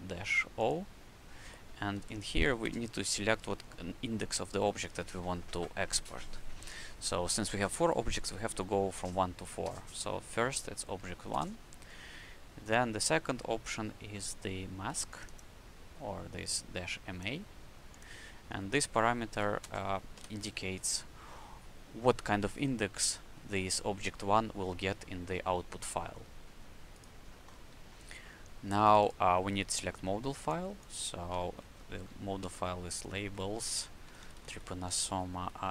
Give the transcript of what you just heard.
-O, and in here we need to select what index of the object that we want to export. So since we have 4 objects, we have to go from 1 to 4. So first it's object 1, then the second option is the mask, or this -MA, and this parameter indicates what kind of index this object 1 will get in the output file. Now we need to select model file, so the model file is labels trypanosoma